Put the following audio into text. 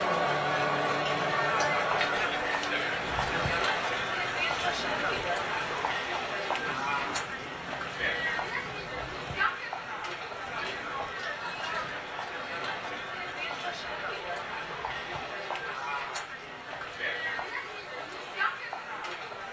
(no speech)